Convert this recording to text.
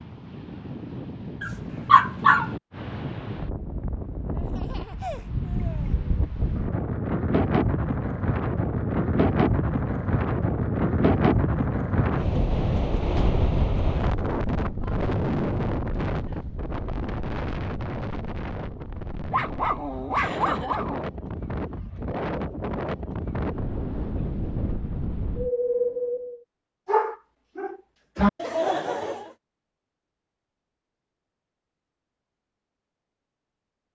(no speech)